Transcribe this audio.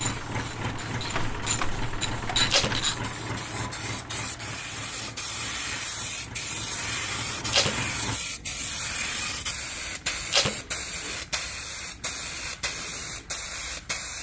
(no speech)